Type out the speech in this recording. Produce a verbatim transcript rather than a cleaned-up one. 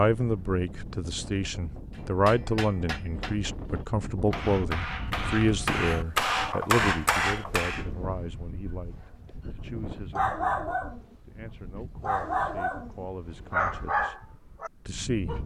Driving the break to the station, the ride to London increased but comfortable clothing, free as the air, at liberty to go to bed and rise when he liked, to choose his own way, to answer no call save the call of his conscience, to see